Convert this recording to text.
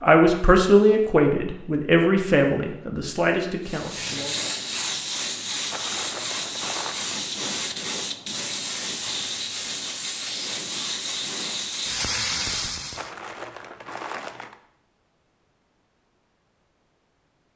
I was personally acquainted with every family of the slightest account.